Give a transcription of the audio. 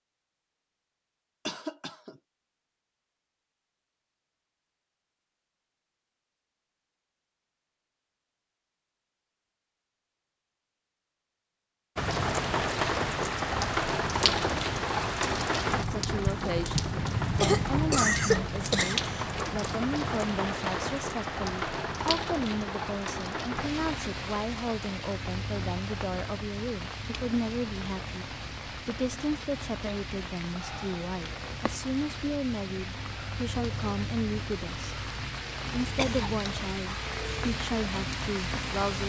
Sa Chulo page, any management is made, let them inform themselves respectfully of the name of the person and pronounce it while holding open for them the door of your room. He could never be happy. The distance that separated them was too wide. As soon as we are married, you shall come and live with us. Instead of one child, we shall have two. Well,